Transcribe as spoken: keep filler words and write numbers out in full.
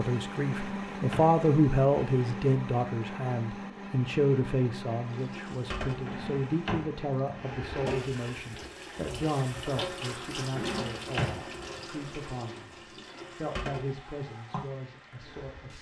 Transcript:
His grief, the father who held his dead daughter's hand and showed a face on which was printed so deeply the terror of the soul's emotion that John felt the supernatural awe creep upon him, felt that his presence was a sort of